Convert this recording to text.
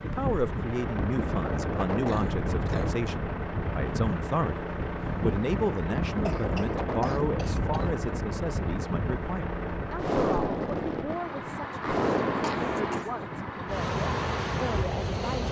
The power of creating new funds upon new objects of taxation by its own authority would enable the national government to borrow as far as its necessities might require. After all, what a war with such absolute sovereignty was, then, area as it lies